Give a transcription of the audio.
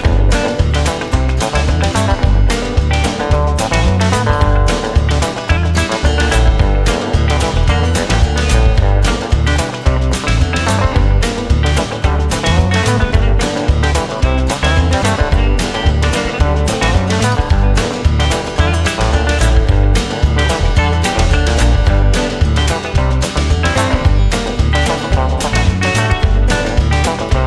(no speech)